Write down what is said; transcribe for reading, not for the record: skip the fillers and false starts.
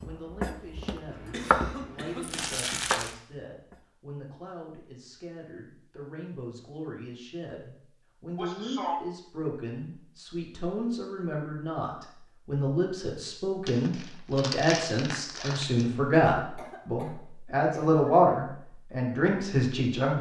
When the lamp is shattered, light is strikes dead. When the cloud is scattered, the rainbow's glory is shed. When the lute is broken, sweet tones are remembered not. When the lips have spoken, loved accents are soon forgot. Well, adds a little water and drinks his chicha.